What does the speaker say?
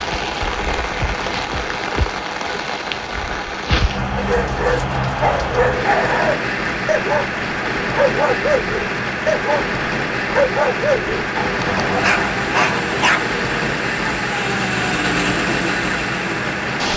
(no speech)